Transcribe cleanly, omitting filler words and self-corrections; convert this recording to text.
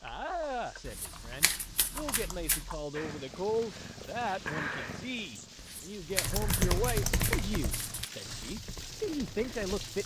Ah, said his friend, we'll get Mason called over the coals. That one can see. When you get home to your wife, and you, said she, didn't you think I looked fit